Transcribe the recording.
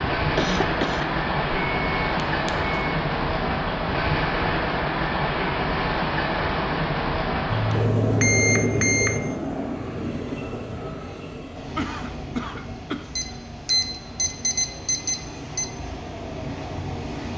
(no speech)